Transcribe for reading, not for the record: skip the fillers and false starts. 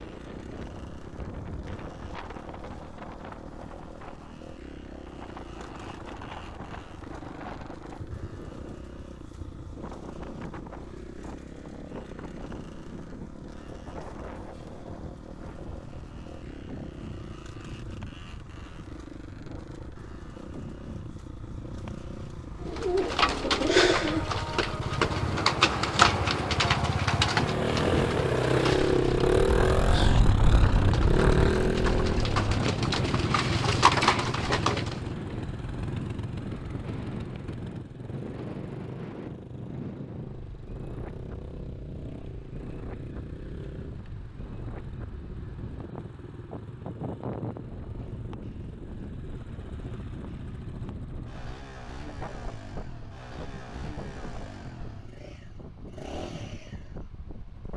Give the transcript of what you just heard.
(no speech)